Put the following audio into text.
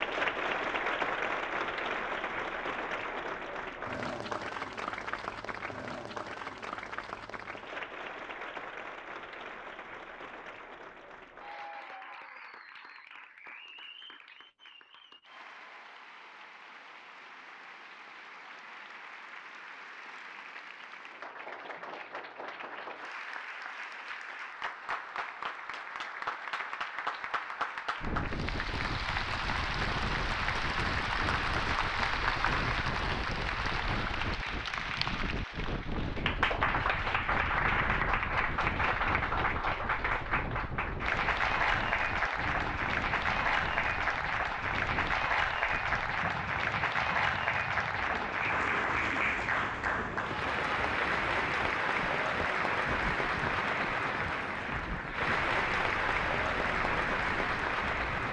(no speech)